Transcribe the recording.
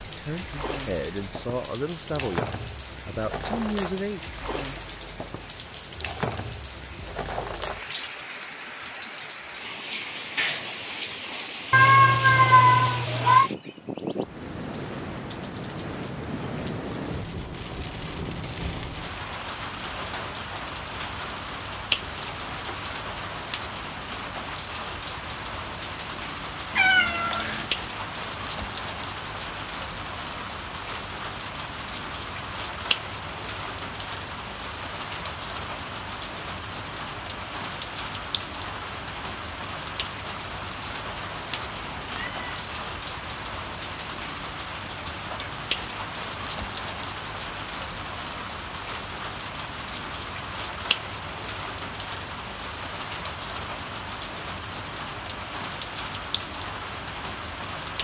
turned his head and saw a little Savoyard, about 10 years of age.